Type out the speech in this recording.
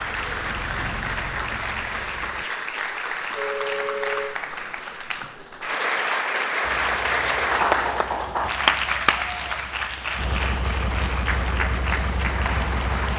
(no speech)